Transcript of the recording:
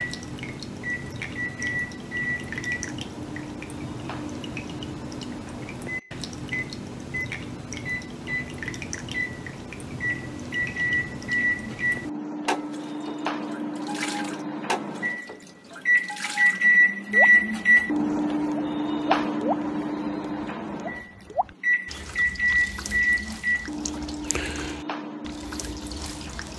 (no speech)